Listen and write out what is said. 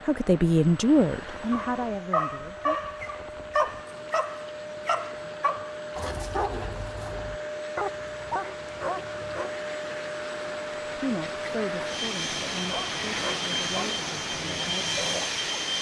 How could they be endured? And had I ever endured them? You know, so disturbing.